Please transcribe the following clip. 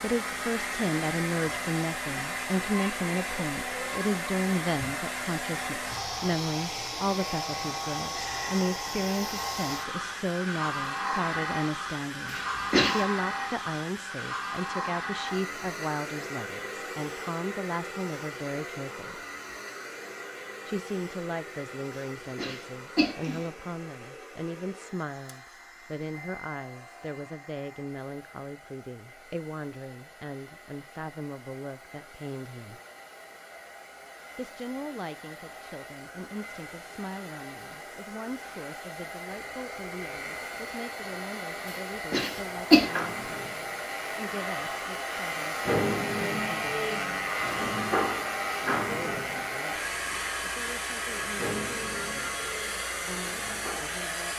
It is the first hymn that emerged from nothing, and commencing in a point, it is during then that consciousness, memory, all the faculties grow, and the experience of sense is so novel, crowded, and astounding. He unlocked the iron safe and took out the sheath of Wilder's letters, and palmed the last one over very carefully. She seemed to like those lingering sentences, and hung upon them, and even smiled, but in her eyes there was a vague and melancholy pleading, a wandering and unfathomable look that pained him. This general liking for children, an instinctive smile around them, is one source of the delightful illusions which make the remembrance of the readers so likely to lifetime, and give us this problem.